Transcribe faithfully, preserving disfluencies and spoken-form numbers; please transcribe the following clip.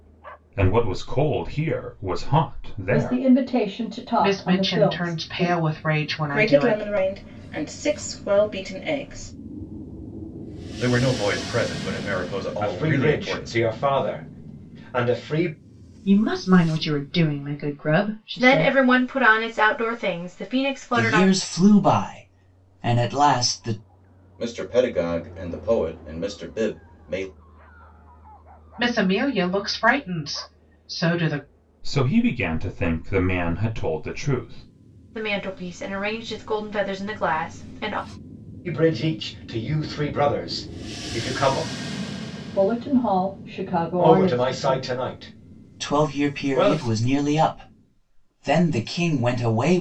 And what was cold here was hot there. Was the invitation to talk. Miss Minchin turns pale with rage when I do it. Grated lemon rind and six well-beaten eggs. There were no boys present, but in Mariposa all really important. A free bridge to your father, and a free... You must mind what you were doing, my good grub, she Then said. Everyone put on its outdoor things. The Phoenix fluttered on... The years flew by, and at last the... Mister Pedagogue and the poet and Mister Bibb made... Miss Amelia looks frightened. So do the... So he began to think the man had told the truth. The mantelpiece and arranged its golden feathers in the glass, and... A bridge each to you three brothers. If you come... Fullerton Hall, Chicago... Over to my side tonight. Twelve-year period well, was nearly up. Then the king went away